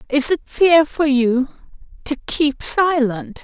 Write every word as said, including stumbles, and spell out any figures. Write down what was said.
Is it fair for you to keep silent?